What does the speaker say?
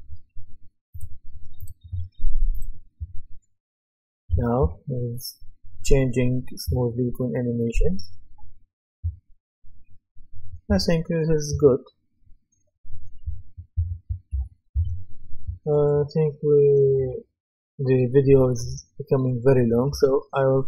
Now it's changing smoothly to an animation. I think this is good. I think the video is becoming very long, so I will